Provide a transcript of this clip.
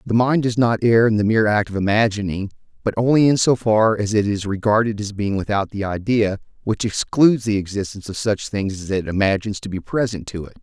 The mind does not err in the mere act of imagining, but only insofar as it is regarded as being without the idea, which excludes the existence of such things as it imagines to be present to it.